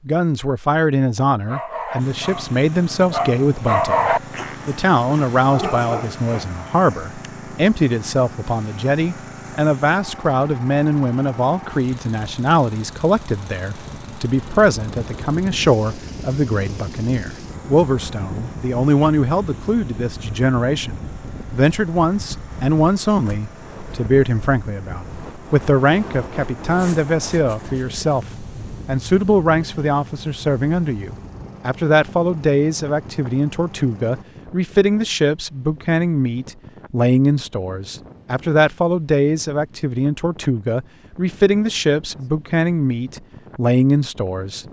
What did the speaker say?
Guns were fired in his honor, and the ships made themselves gay with bunting. The town, aroused by all this noise in the harbor, emptied itself upon the jetty, and a vast crowd of men and women of all creeds and nationalities collected there to be present at the coming ashore of the great buccaneer. Wolverstone, the only one who held the clue to this degeneration, ventured once, and once only, to beard him frankly about it. With the rank of Capitaine de Vaisseau for yourself, and suitable ranks for the officers serving under you. After that followed days of activity in Tortuga, refitting the ships, boucanning meat, laying in stores. After that followed days of activity in Tortuga, refitting the ships, boucanning meat, laying in stores.